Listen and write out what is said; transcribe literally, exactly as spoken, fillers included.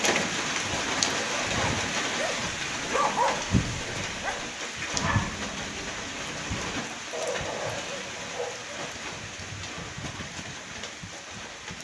(no speech)